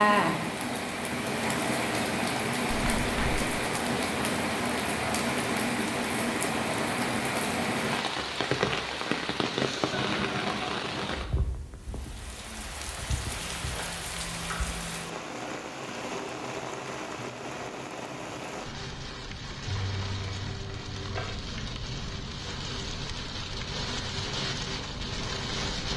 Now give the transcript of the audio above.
(no speech)